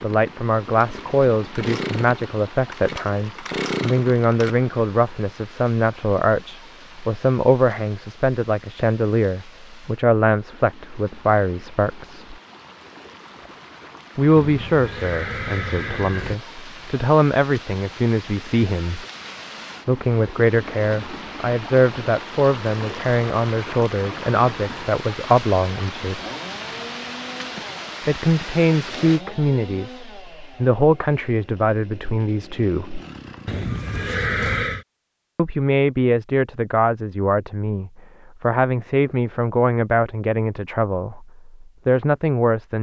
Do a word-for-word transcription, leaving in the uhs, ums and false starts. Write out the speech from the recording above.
The light from our glass coils produces magical effects at times, lingering on the wrinkled roughness of some natural arch, or some overhang suspended like a chandelier, which our lamps flecked with fiery sparks. "We will be sure, sir," answered Telemachus, "to tell him everything as soon as we see him." Looking with greater care, I observed that four of them were carrying on their shoulders an object that was oblong in shape. "It contains two communities, and the whole country is divided between these two. I hope you may be as dear to the gods as you are to me, for having saved me from going about and getting into trouble. There is nothing worse than